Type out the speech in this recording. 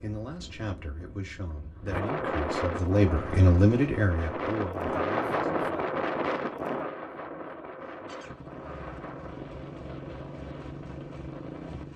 In the last chapter, it was shown that an increase of the labor in a limited area or